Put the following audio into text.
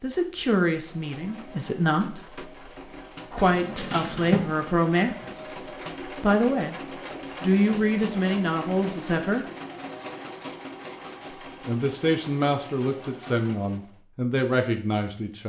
This is a curious meeting, is it not? Quite a flavor of romance. By the way, do you read as many novels as ever? And the station master looked at Semyon, and they recognized each other.